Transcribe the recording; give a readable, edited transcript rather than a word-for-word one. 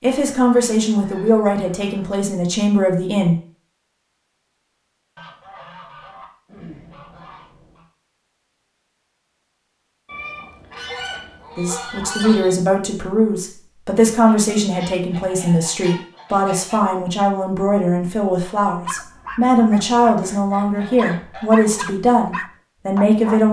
If his conversation with the wheelwright had taken place in the chamber of the inn, which the reader is about to peruse, but this conversation had taken place in the street, bodice fine which I will embroider and fill with flowers. Madam, the child is no longer here. What is to be done? Then make of it a